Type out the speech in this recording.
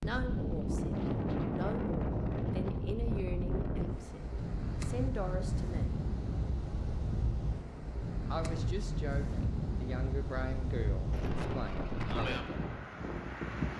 No more, said he, no more. Then in a yearning accent, send Doris to me. I was just joking, the younger Graham girl explained.